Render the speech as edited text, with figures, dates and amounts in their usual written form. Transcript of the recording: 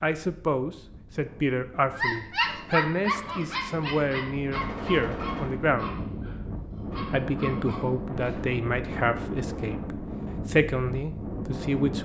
"I suppose," said Peter artfully, "her nest is somewhere near here on the ground." I began to hope that they might have escaped. Secondly, to see which